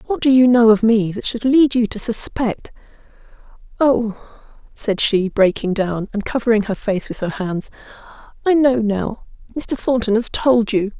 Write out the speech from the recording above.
What do you know of me that should lead you to suspect—" "Oh," said she, breaking down and covering her face with her hands, "I know now. Mr. Thornton has told you.